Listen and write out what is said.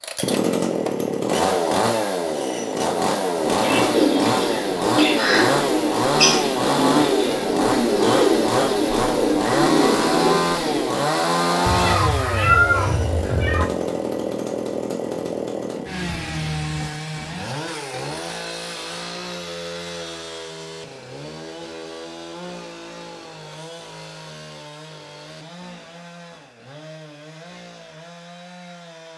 (no speech)